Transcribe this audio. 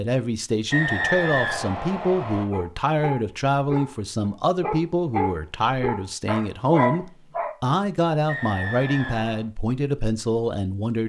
at every station to trade off some people who were tired of traveling for some other people who were tired of staying at home, I got out my writing pad, pointed a pencil, and wondered,